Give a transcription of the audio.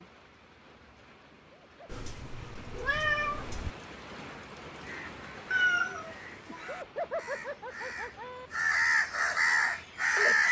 (no speech)